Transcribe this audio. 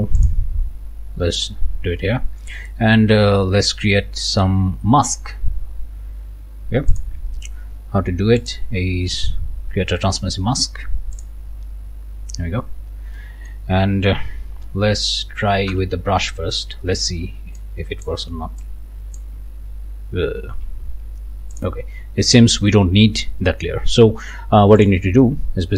let's do it here, and let's create some mask. Yep. How to do it is create a transparency mask. There we go. And let's try with the brush first. Let's see if it works or not. Okay, it seems we don't need that layer. So what you need to do is